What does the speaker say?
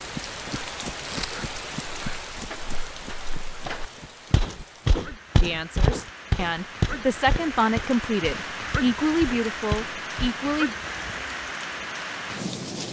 The answers. And the second bonnet completed. Equally beautiful, equally